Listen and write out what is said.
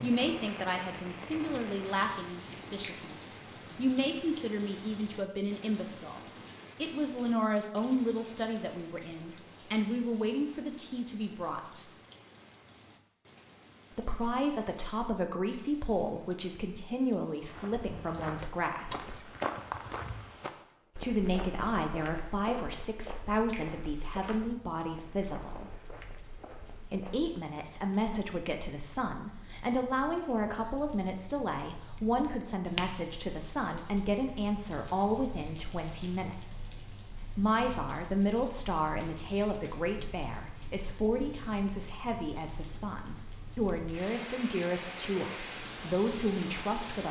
You may think that I have been singularly lacking in suspiciousness. You may consider me even to have been an imbecile. It was Lenora's own little study that we were in, and we were waiting for the tea to be brought. The prize at the top of a greasy pole which is continually slipping from one's grasp. To the naked eye, there are 5,000 or 6,000 of these heavenly bodies visible. In 8 minutes, a message would get to the sun, and allowing for a couple of minutes delay, one could send a message to the sun and get an answer all within 20 minutes. Mizar, the middle star in the tail of the Great Bear, is 40 times as heavy as the sun, who are nearest and dearest to us, those whom we trust with our